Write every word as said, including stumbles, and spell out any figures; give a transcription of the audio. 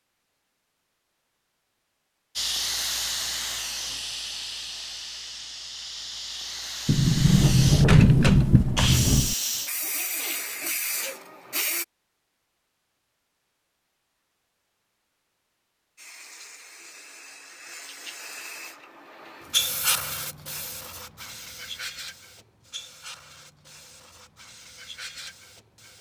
(no speech)